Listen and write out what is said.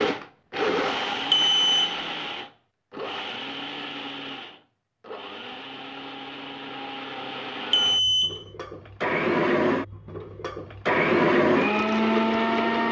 (no speech)